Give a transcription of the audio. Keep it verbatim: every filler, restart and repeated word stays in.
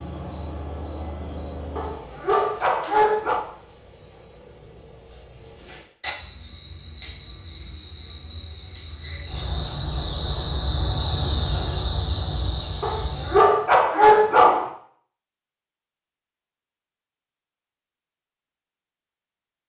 (no speech)